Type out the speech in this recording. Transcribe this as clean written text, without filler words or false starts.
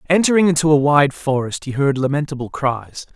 Entering into a wide forest, he heard lamentable cries.